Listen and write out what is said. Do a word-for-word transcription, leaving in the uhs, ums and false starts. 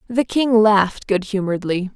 The king laughed good-humoredly.